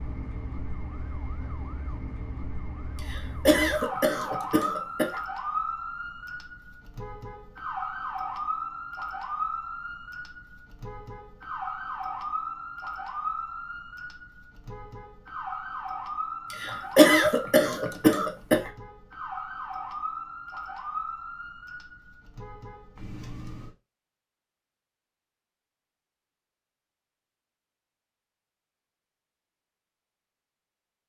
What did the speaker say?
(no speech)